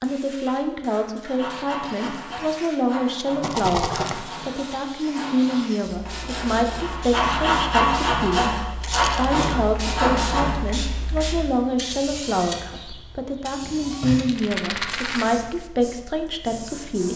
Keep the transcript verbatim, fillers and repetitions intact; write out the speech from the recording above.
Under the flying clouds of her excitement it was no longer a shallow flower cup, but a darkening human river that might reflect the first shocks of feeling. By the clouds of her excitement it was no longer a shallow flower cup, but a darkening human river that might give back strange depths of feeling.